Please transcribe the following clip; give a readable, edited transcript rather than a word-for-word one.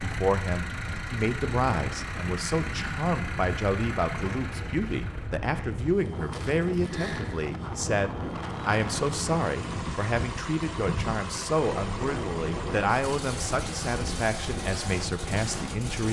before him, he made them rise and was so charmed by Jalib al-Qulub's beauty that after viewing her very attentively, he said, "I am so sorry for having treated your charms so unworthily that I owe them such a satisfaction as may surpass the injury